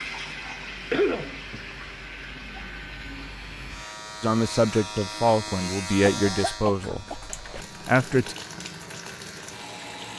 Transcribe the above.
On the subject of Falkland will be at your disposal. After